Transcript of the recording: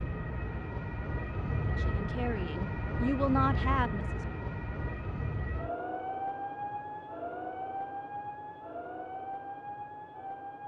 And carrying. You will not have, Mrs.